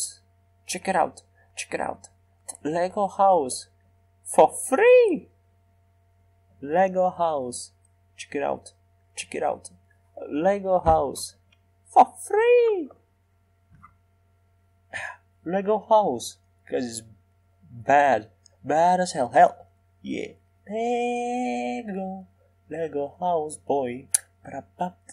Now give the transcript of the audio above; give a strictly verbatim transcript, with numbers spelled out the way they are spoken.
Check it out. Check it out. Lego house. For free. Lego house. Check it out. Check it out. Lego house. For free. Lego house. Because it's bad. Bad as hell. Hell. Yeah. Lego. Lego house, boy.